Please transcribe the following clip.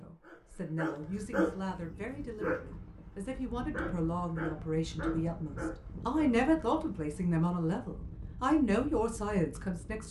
said Neville, using his lather very deliberately, as if he wanted to prolong the operation to the utmost. I never thought of placing them on a level. I know your science comes next